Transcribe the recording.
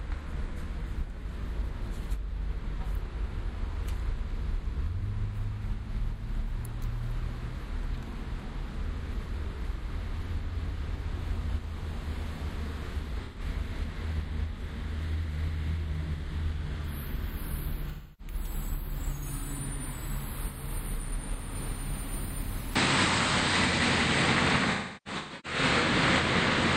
(no speech)